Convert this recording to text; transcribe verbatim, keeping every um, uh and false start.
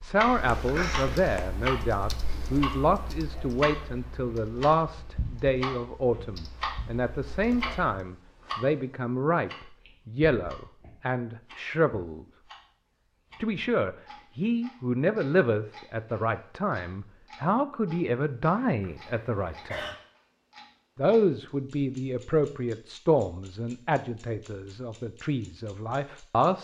Sour apples are there, no doubt, whose lot is to wait until the last day of autumn, and at the same time they become ripe, yellow, and shriveled. To be sure, he who never liveth at the right time, how could he ever die at the right time? Those would be the appropriate storms and agitators of the trees of life.